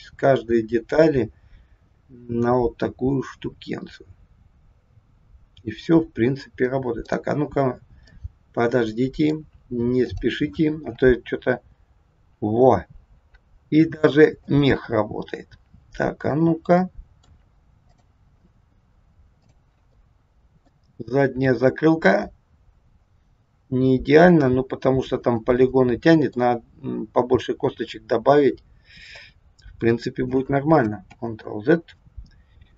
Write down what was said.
с каждой детали на вот такую штукенцию. И все, в принципе, работает. Так, а ну-ка, подождите, не спешите, а то что-то... Во! И даже мех работает. Так, а ну-ка. Задняя закрылка. Не идеально, но потому что там полигоны тянет, надо побольше косточек добавить. В принципе, будет нормально. Ctrl-Z.